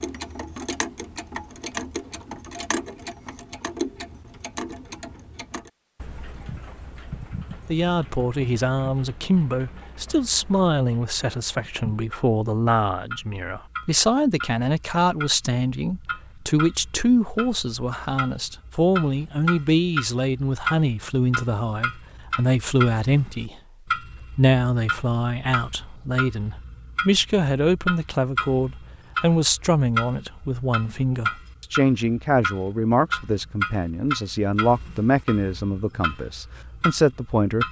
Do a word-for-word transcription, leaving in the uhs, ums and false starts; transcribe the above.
The yard porter, his arms akimbo, stood smiling with satisfaction before the large mirror. Beside the cannon a cart was standing, to which two horses were harnessed. Formerly only bees laden with honey flew into the hive, and they flew out empty. Now they fly out laden. Mishka had opened the clavichord and was strumming on it with one finger, exchanging casual remarks with his companions as he unlocked the mechanism of the compass and set the pointer